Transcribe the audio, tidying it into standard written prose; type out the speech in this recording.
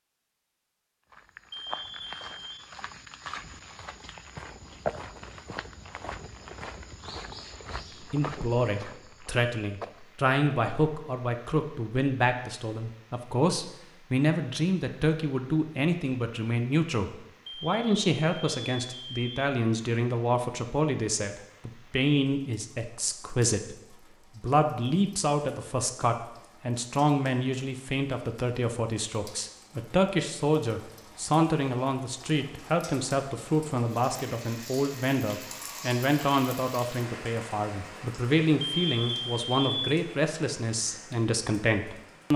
Imploring, threatening, trying by hook or by crook to win back the stolen. Of course, we never dreamed that Turkey would do anything but remain neutral. Why didn't she help us against the Italians during the war for Tripoli, they said. The pain is exquisite. Blood leaps out at the first cut, and strong men usually faint after 30 or 40 strokes. A Turkish soldier sauntering along the street helped himself to fruit from the basket of an old vendor and went on without offering to pay a farthing. The prevailing feeling was one of great restlessness and discontent.